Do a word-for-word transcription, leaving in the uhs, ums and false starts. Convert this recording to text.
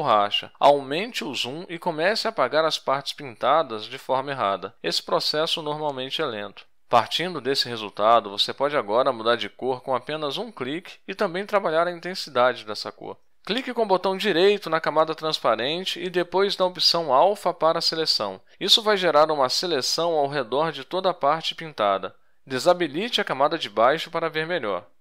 borracha. Aumente o zoom e comece a apagar as partes pintadas de forma errada. Esse processo normalmente é lento. Partindo desse resultado, você pode agora mudar de cor com apenas um clique e também trabalhar a intensidade dessa cor. Clique com o botão direito na camada transparente e depois na opção alfa para a seleção. Isso vai gerar uma seleção ao redor de toda a parte pintada. Desabilite a camada de baixo para ver melhor.